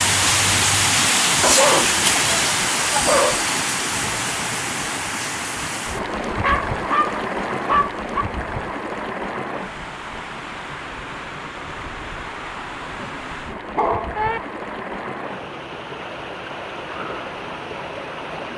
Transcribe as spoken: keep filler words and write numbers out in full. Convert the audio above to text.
(no speech)